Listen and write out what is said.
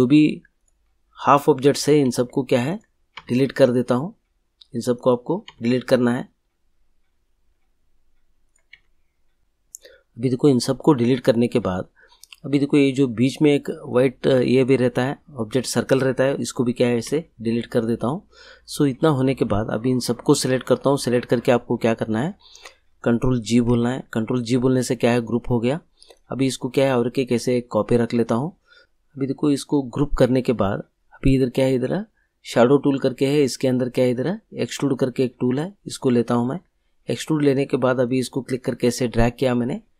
जो भी half objects है इन सबको क्या है डिलीट कर देता हूँ। इन सबको आपको डिलीट करना है। अभी देखो इन सबको डिलीट करने के बाद अभी देखो ये जो बीच में एक वाइट ये भी रहता है ऑब्जेक्ट सर्कल रहता है, इसको भी क्या है ऐसे डिलीट कर देता हूँ। सो इतना होने के बाद अभी इन सबको सिलेक्ट करता हूँ। सिलेक्ट करके आपको क्या करना है कंट्रोल जी बोलना है। कंट्रोल जी बोलने से क्या है ग्रुप हो गया। अभी इसको क्या है और एक ऐसे कॉपी रख लेता हूँ। अभी देखो इसको ग्रुप करने के बाद अभी इधर क्या है इधर शैडो टूल करके है, इसके अंदर क्या है इधर एक्सट्रूड करके एक टूल है, इसको लेता हूँ मैं। एक्सट्रूड लेने के बाद अभी इसको क्लिक करके ऐसे ड्रैग किया मैंने